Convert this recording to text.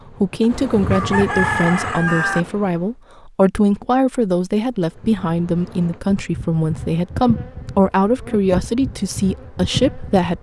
who came to congratulate their friends on their safe arrival, or to inquire for those they had left behind them in the country from whence they had come, or out of curiosity to see a ship that had